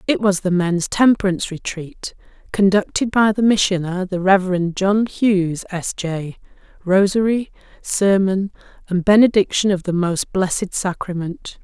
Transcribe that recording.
It was the men's temperance retreat, conducted by the missioner, the Reverend John Hughes, S.J., Rosary, Sermon, and Benediction of the Most Blessed Sacrament.